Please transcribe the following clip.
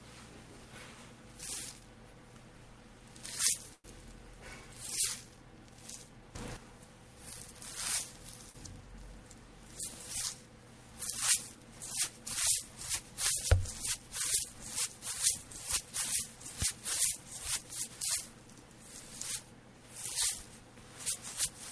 (no speech)